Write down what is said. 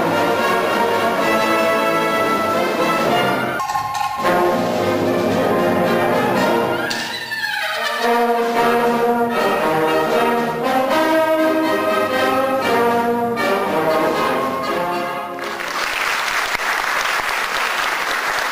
(no speech)